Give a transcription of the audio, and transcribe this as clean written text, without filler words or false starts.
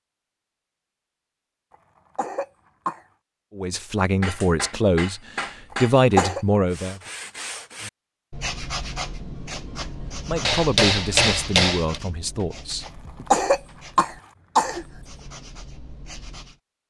always flagging before its close, divided, moreover, might probably have dismissed the New World from his thoughts.